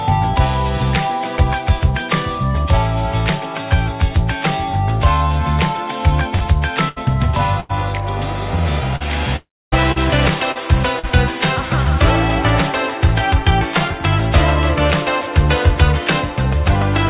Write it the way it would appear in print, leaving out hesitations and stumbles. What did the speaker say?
(no speech)